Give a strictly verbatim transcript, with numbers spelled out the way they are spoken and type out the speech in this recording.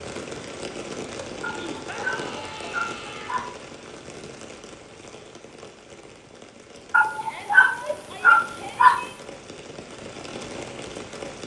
(no speech)